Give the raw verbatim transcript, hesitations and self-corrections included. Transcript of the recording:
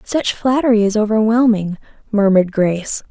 Such flattery is overwhelming, murmured Grace.